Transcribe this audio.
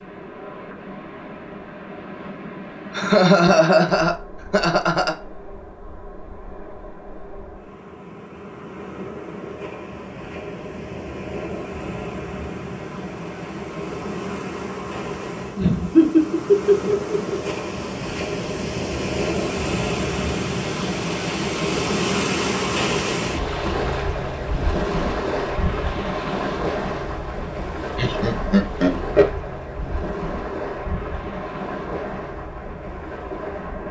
(no speech)